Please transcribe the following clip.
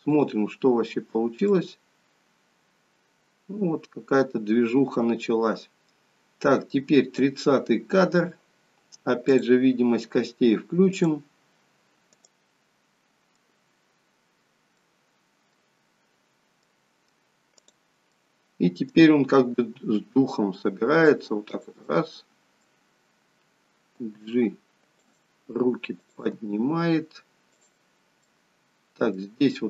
Смотрим, что вообще получилось. Вот какая-то движуха началась. Так, теперь 30-й кадр. Опять же видимость костей включим. И теперь он как бы с духом собирается. Вот так вот. Раз. G. Руки поднимает. Так, здесь вот